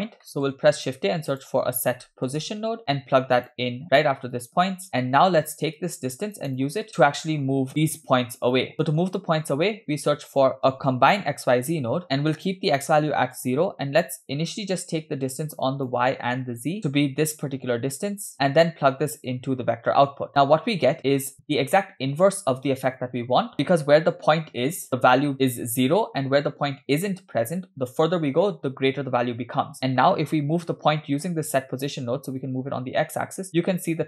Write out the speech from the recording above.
So we'll press Shift A and search for a set position node and plug that in right after this points. And now let's take this distance and use it to actually move these points away. So to move the points away, we search for a combine XYZ node and we'll keep the X value at 0. And let's initially just take the distance on the Y and the Z to be this particular distance and then plug this into the vector output. Now what we get is the exact inverse of the effect that we want, because where the point is, the value is 0, and where the point isn't present, the further we go, the greater the value becomes. And now if we move the point using the set position node, so we can move it on the X-axis, you can see that